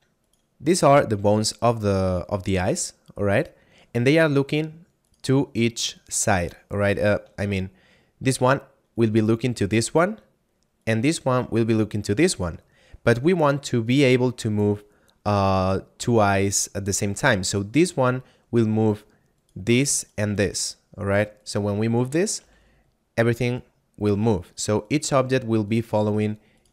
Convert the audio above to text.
These are the bones of the eyes, all right? And they are looking to each side, all right? I mean, this one will be looking to this one, and this one will be looking to this one. But we want to be able to move 2 eyes at the same time. So this one will move this and this, all right? So when we move this, everything will move. So each object will be following